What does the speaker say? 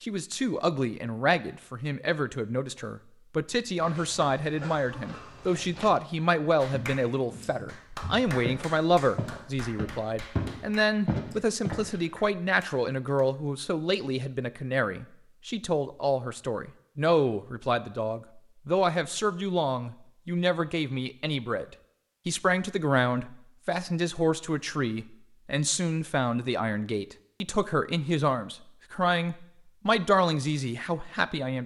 She was too ugly and ragged for him ever to have noticed her, but Titty on her side had admired him, though she thought he might well have been a little fatter. "I am waiting for my lover," Zizi replied, and then, with a simplicity quite natural in a girl who so lately had been a canary, she told all her story. "No," replied the dog, "though I have served you long, you never gave me any bread." He sprang to the ground, fastened his horse to a tree, and soon found the iron gate. He took her in his arms, crying, "My darling Zizi, how happy I am